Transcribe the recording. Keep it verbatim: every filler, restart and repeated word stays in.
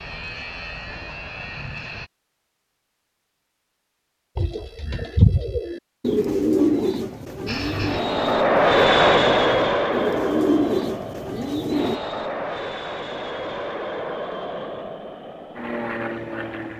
(no speech)